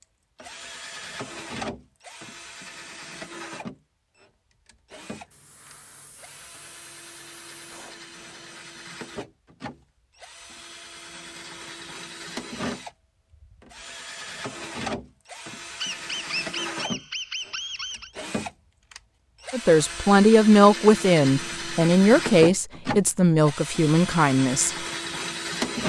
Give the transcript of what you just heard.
But there's plenty of milk within, and in your case, it's the milk of human kindness.